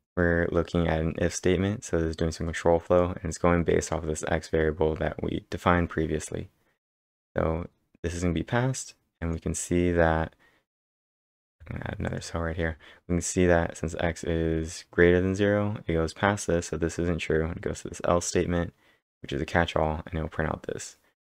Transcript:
we're looking at an if statement. So this is doing some control flow, and it's going based off of this x variable that we defined previously. So this is going to be passed, and we can see that, I'm going to add another cell right here. We can see that since x is greater than 0, it goes past this, so this isn't true. It goes to this else statement, which is a catch-all, and it will print out this.